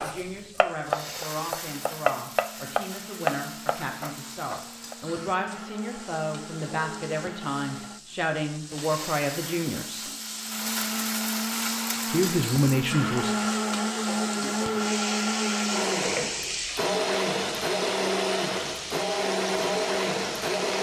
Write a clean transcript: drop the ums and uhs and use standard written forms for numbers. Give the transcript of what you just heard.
Juniors forever, hurrah, Camp hurrah. Our team is the winner, our captain's the star. And we'll drive the senior foe from the basket every time, shouting the war cry of the juniors. Here's his ruminations whistle.